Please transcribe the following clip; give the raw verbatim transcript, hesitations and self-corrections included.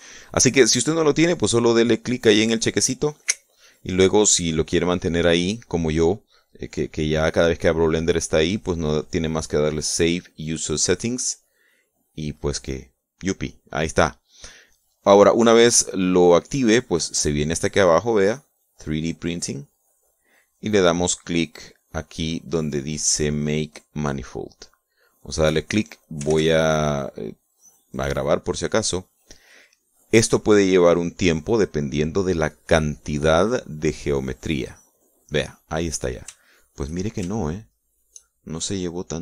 Así que si usted no lo tiene, pues solo dele clic ahí en el chequecito. Y luego si lo quiere mantener ahí, como yo, eh, que, que ya cada vez que abro Blender está ahí, pues no tiene más que darle Save User Settings. Y pues que, yupi, ahí está. Ahora, una vez lo active, pues se viene hasta aquí abajo, vea, tres D Printing. Y le damos clic aquí donde dice Make Manifold. Vamos a darle clic, voy a, eh, a grabar por si acaso. Esto puede llevar un tiempo dependiendo de la cantidad de geometría. Vea, ahí está ya. Pues mire que no, ¿eh? No se llevó tanto.